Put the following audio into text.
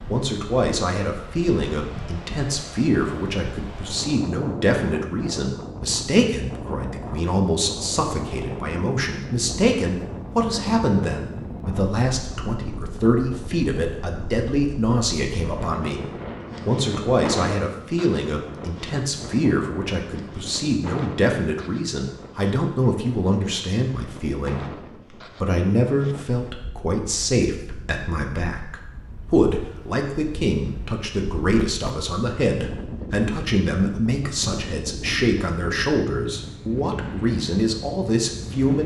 Once or twice I had a feeling of intense fear for which I could perceive no definite reason. "Mistaken?" cried the Queen, almost suffocated by emotion. "Mistaken? What has happened then?" With the last 20 or 30 feet of it, a deadly nausea came upon me. Once or twice I had a feeling of intense fear for which I could perceive no definite reason. I don't know if you will understand my feeling, but I never felt quite safe at my back. Would, like the king, touch the greatest of us on the head, and touching them make such heads shake on their shoulders. What reason is all this human